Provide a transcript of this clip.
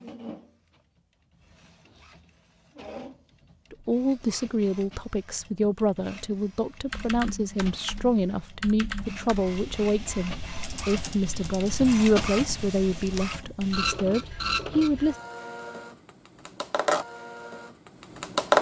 all disagreeable topics with your brother till the doctor pronounces him strong enough to meet the trouble which awaits him. If Mr. Brotherson knew a place where they would be left undisturbed, he would listen.